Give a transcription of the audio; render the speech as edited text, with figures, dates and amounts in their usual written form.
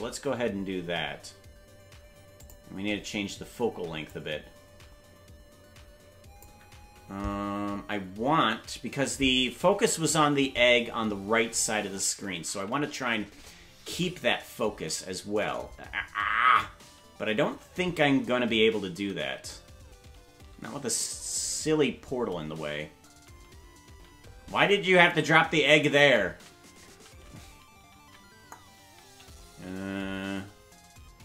Let's go ahead and do that. We need to change the focal length a bit. I want, because the focus was on the egg on the right side of the screen, so I want to try and keep that focus as well. But I don't think I'm going to be able to do that. Not with a silly portal in the way. Why did you have to drop the egg there?